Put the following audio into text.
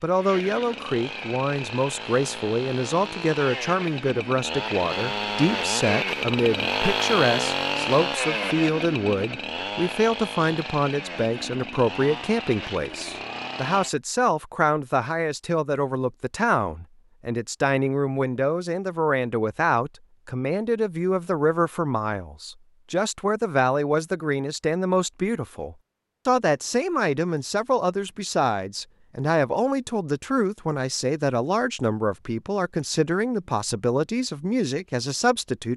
But although Yellow Creek winds most gracefully and is altogether a charming bit of rustic water, deep set amid picturesque slopes of field and wood, we fail to find upon its banks an appropriate camping place. The house itself crowned the highest hill that overlooked the town, and its dining room windows and the veranda without commanded a view of the river for miles. Just where the valley was the greenest and the most beautiful. I saw that same item and several others besides, and I have only told the truth when I say that a large number of people are considering the possibilities of music as a substitute